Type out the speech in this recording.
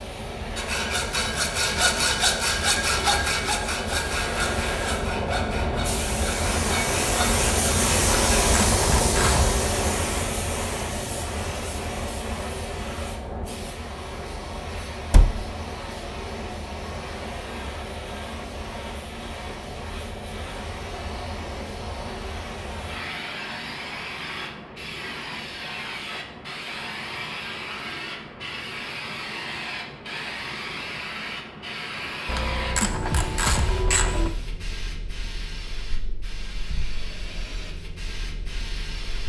(no speech)